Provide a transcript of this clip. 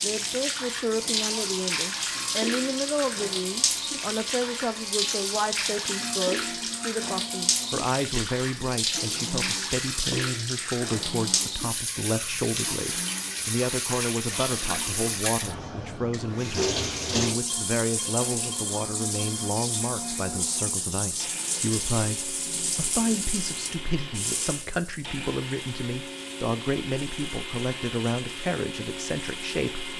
Lettuce with European merienda. And in the middle of the room, on a table covered with a white satin skirt, stood a coffin. Her eyes were very bright, and she felt a steady pain in her shoulder towards the top of the left shoulder blade. In the other corner was a butter pot to hold water, which froze in winter, and in which the various levels of the water remained long marks by those circles of ice. He replied, "A fine piece of stupidity that some country people have written to me. Saw a great many people collected around a carriage of eccentric shape,